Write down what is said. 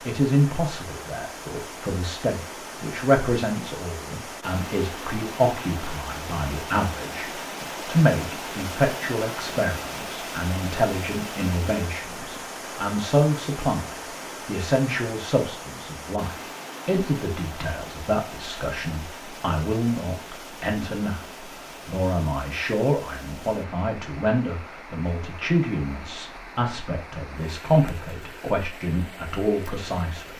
It is impossible, therefore, for the state, which represents all and is preoccupied by the average, to make effectual experiments and intelligent innovations, and so supply the essential substance of life. Into the details of that discussion I will not enter now, nor am I sure I am qualified to render the multitudinous aspect of this complicated question at all precisely.